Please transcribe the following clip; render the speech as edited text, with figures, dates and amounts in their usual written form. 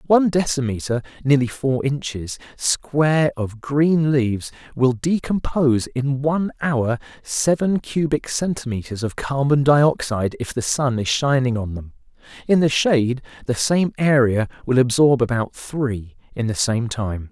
1 decimetre, nearly 4 inches, square of green leaves will decompose in 1 hour 7 cubic centimetres of carbon dioxide if the sun is shining on them. In the shade, the same area will absorb about 3 in the same time.